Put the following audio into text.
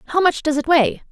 How much does it weigh?